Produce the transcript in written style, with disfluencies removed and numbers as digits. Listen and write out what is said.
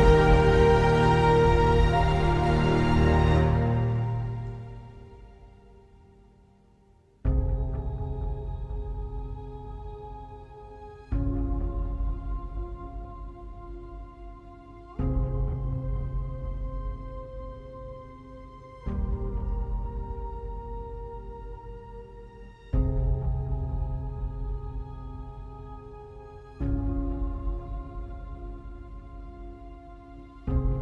(no speech)